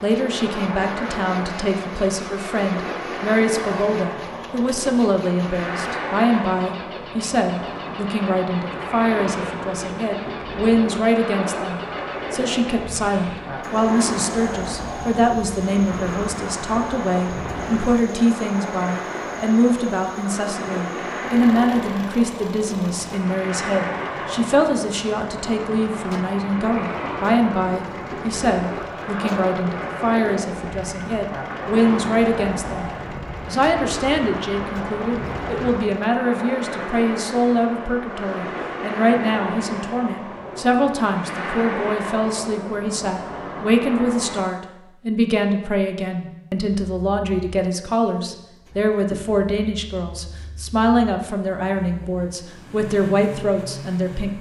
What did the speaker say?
Later, she came back to town to take the place of her friend, Mary Svoboda, who was similarly embarrassed. By and by, he said, looking right into the fire as if addressing it, "Wind's right against them." So she kept silent, while Mrs. Sturgis, for that was the name of her hostess, talked away and put her tea things by, and moved about incessantly, in a manner that increased the dizziness in Mary's head. She felt as if she ought to take leave for the night and go. By and by, he said, looking right into the fire as if addressing it, "Wind's right against them." "As I understand it," Jake concluded, "it will be a matter of years to pray his soul out of purgatory, and right now he's in torment." Several times the poor boy fell asleep where he sat, wakened with a start, and began to pray again. Went into the laundry to get his collars. There were the 4 Danish girls, smiling up from their ironing boards, with their white throats and their pink